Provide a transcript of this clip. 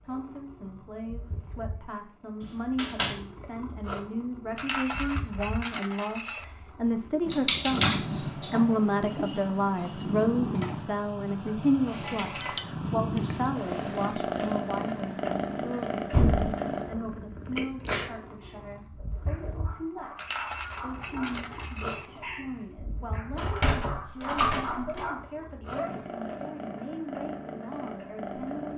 Concerts and plays swept past them, money had been spent and renewed, reputations won and lost, and the city herself, emblematic of their lives, rose and fell in a continual flux, while her shallows washed more widely than the Euralink sea, and over the fields of Hertfordshire a little too much opened rich period, while London and Jersey completely care for the earth and carry may wait long ere genuine